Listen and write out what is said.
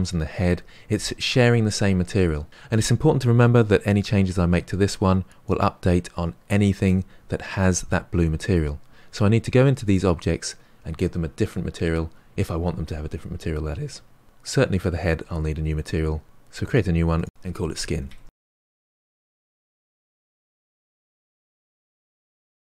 and the head, it's sharing the same material. And it's important to remember that any changes I make to this one will update on anything that has that blue material. So I need to go into these objects and give them a different material if I want them to have a different material, that is. Certainly for the head I'll need a new material, so create a new one and call it skin.